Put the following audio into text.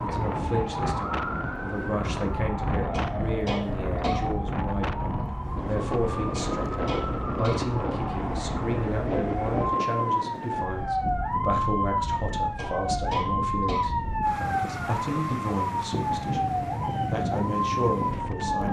It's not flinch this time. With a rush, they came to grips, rearing in the air, jaws wide open, their forefeet struck out, biting, kicking, screaming out their wild challenges of defiance. The battle waxed hotter, faster, and more furious. It was utterly devoid of superstition. That I made sure of before signing.